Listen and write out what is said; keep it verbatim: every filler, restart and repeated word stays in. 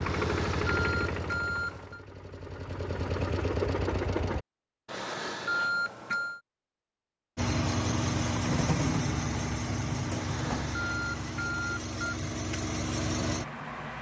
(no speech)